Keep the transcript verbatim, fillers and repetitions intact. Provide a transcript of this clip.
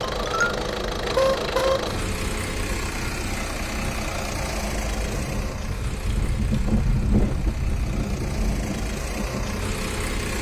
(no speech)